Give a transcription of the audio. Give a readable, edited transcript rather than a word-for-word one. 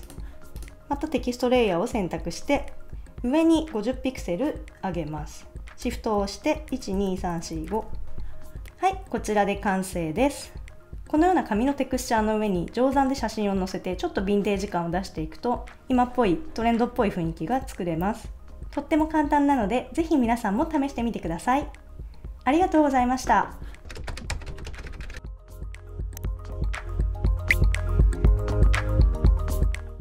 またテキストレイヤーを選択して上に50ピクセル上げます。シフトを押して12345、はい、こちらで完成です。このような紙のテクスチャーの上に定山で写真を載せてちょっとヴィンテージ感を出していくと今っぽいトレンドっぽい雰囲気が作れます。とっても簡単なのでぜひ皆さんも試してみてください。ありがとうございました。